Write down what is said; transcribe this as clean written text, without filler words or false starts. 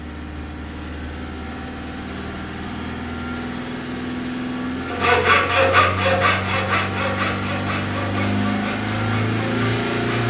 (no speech)